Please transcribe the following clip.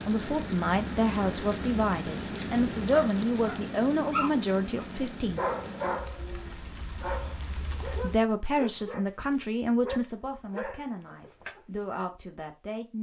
On the fourth night their house was divided, and Mr. Daubeny was the owner of a majority of 15. There were parishes in the country in which Mr. Boffin was canonized, though up to that date